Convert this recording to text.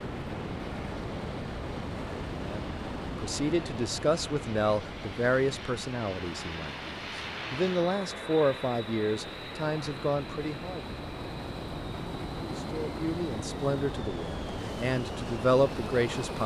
and proceeded to discuss with Nell the various personalities he might use. Within the last 4 or 5 years, times have gone pretty hard. To restore beauty and splendor to the world, and to develop the gracious